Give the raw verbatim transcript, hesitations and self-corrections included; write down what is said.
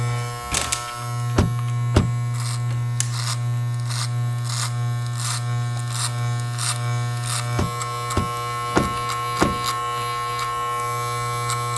(no speech)